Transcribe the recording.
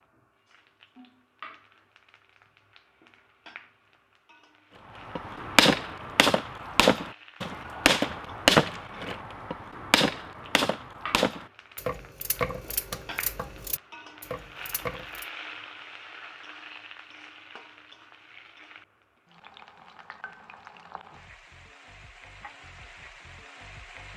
(no speech)